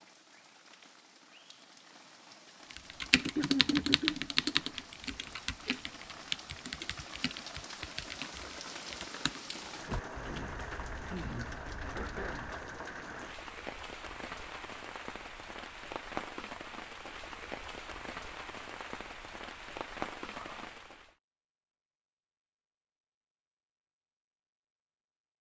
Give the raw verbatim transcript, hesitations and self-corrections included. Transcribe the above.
(no speech)